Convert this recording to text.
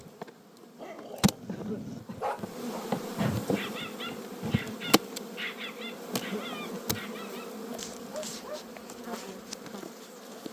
(no speech)